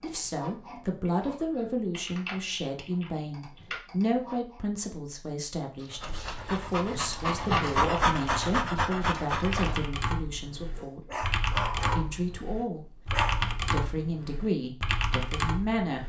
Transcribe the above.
If so, the blood of the Revolution was shed in vain. No great principles were established. For force was the law of nature before the battles of the Revolution were fought. Injury to all, differing in degree, differing in manner.